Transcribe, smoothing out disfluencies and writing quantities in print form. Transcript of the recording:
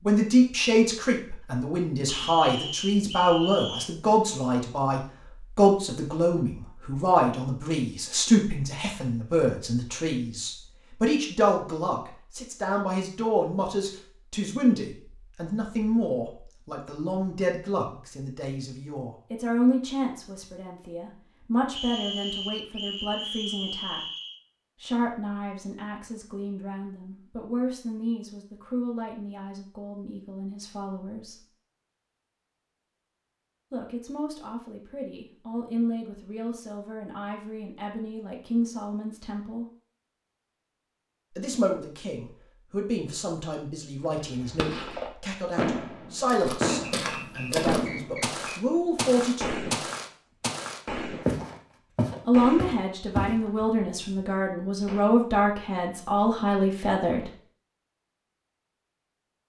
When the deep shades creep and the wind is high, the trees bow low as the gods ride by, gods of the gloaming who ride on the breeze, stooping to heaven the birds and the trees. But each dull glug sits down by his door and mutters, "'Tis windy," and nothing more, like the long-dead glugs in the days of yore. "It's our only chance," whispered Anthea, "much better than to wait for their blood-freezing attack." Sharp knives and axes gleamed round them, but worse than these was the cruel light in the eyes of Golden Eagle and his followers. "Look, it's most awfully pretty, all inlaid with real silver and ivory and ebony like King Solomon's temple." At this moment the king, who had been for some time busily writing in his notebook, cackled out, "Silence!" and read out from his book, "Rule 42. Along the hedge dividing the wilderness from the garden was a row of dark heads, all highly feathered.